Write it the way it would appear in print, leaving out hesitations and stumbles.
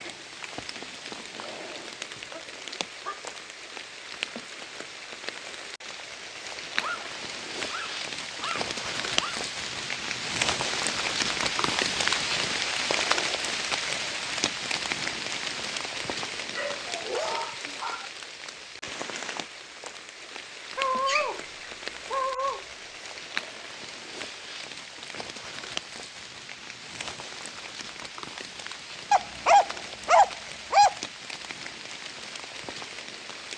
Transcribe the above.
(no speech)